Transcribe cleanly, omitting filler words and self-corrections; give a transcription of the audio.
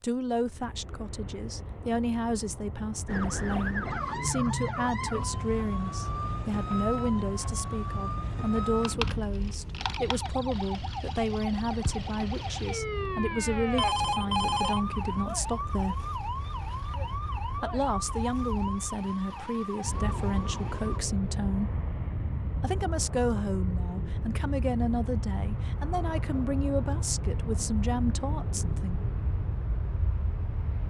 2 low thatched cottages, the only houses they passed in this lane, seemed to add to its dreariness. They had no windows to speak of, and the doors were closed. It was probable that they were inhabited by witches, and it was a relief to find that the donkey did not stop there. At last, the younger woman said in her previous deferential, coaxing tone, "I think I must go home now, and come again another day, and then I can bring you a basket with some jam tarts and things."